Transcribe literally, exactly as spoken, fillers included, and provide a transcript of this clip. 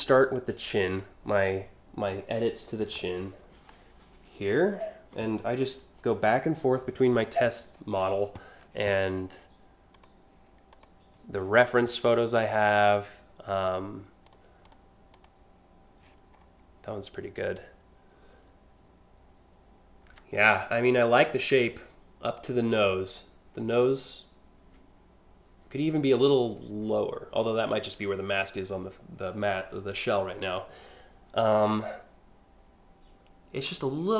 Start with the chin, my my edits to the chin here, and I just go back and forth between my test model and the reference photos I have. Um, that one's pretty good. Yeah, I mean, I like the shape up to the nose. The nose could even be a little lower, although that might just be where the mask is on the, the mat, the shell right now. Um, it's just a little